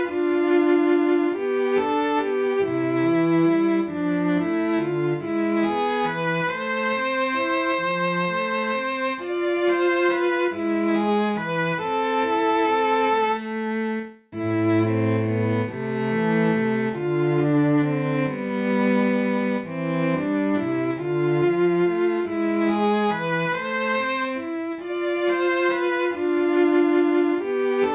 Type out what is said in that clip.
(no speech)